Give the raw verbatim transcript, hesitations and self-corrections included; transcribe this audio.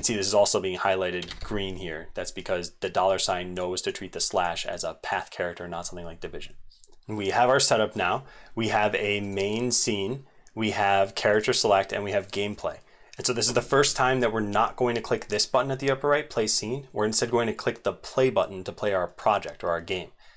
See, this is also being highlighted green here. That's because the dollar sign knows to treat the slash as a path character, not something like division. We have our setup now. We have a main scene, we have character select, and we have gameplay. And so this is the first time that we're not going to click this button at the upper right, play scene. We're instead going to click the play button to play our project or our game.